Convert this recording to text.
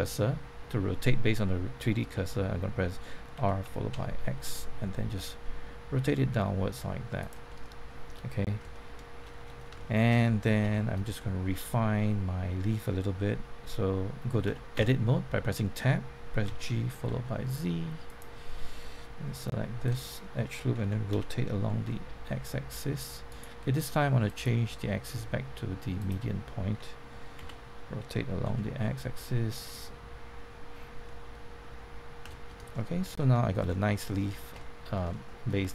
cursor to rotate based on the 3D cursor. I'm going to press R followed by X and then just rotate it downwards like that. Okay, and then I'm just going to refine my leaf a little bit. So go to edit mode by pressing tab, press G followed by Z, and select this edge loop and then rotate along the x-axis. Okay, this time I want to change the axis back to the median point. Rotate along the x-axis. Okay, so now I got a nice leaf based